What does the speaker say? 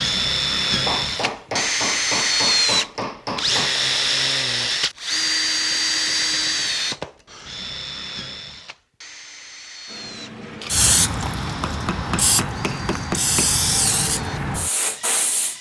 (no speech)